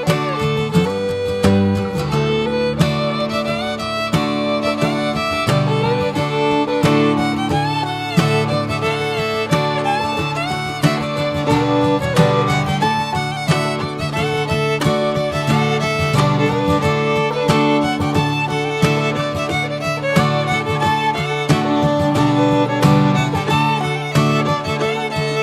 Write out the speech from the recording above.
(no speech)